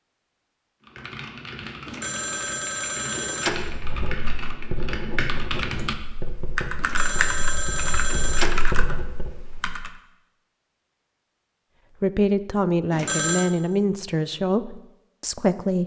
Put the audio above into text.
repeated Tommy like a man in a minstrel show. Squiggly.